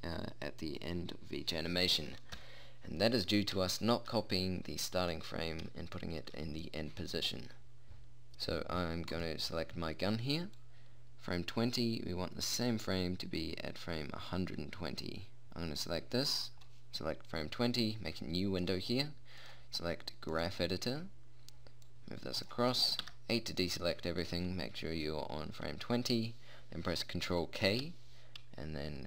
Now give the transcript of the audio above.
at the end of each animation, and that is due to us not copying the starting frame and putting it in the end position. So I'm going to select my gun here, frame 20, we want the same frame to be at frame 120. I'm going to select this, select frame 20, make a new window here, select graph editor, move this across, 8 to deselect everything, make sure you're on frame 20, then press Ctrl K, and then